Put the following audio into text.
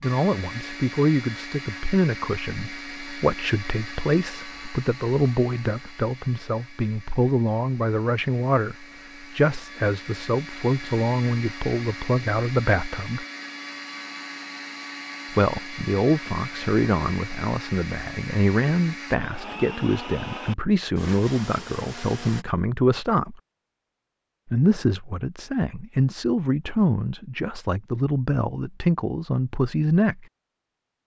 Then all at once, before you could stick a pin in a cushion, what should take place but that the little boy duck felt himself being pulled along by the rushing water, just as the soap floats along when you pull the plug out of the bathtub. Well, the old fox hurried on with Alice in the bag, and he ran fast to get to his den, and pretty soon the little duck girl felt him coming to a stop. And this is what it sang, in silvery tones, just like the little bell that tinkles on pussy's neck.